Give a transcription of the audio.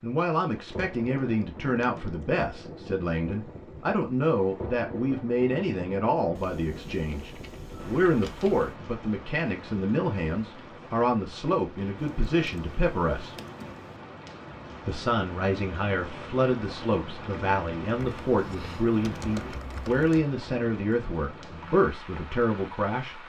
"And while I'm expecting everything to turn out for the best," said Langdon, "I don't know that we've made anything at all by the exchange. We're in the fort, but the mechanics and the mill hands are on the slope in a good position to pepper us." The sun, rising higher, flooded the slopes, the valley, and the fort with brilliant beam. Squarely in the center of the earthwork, burst with a terrible crash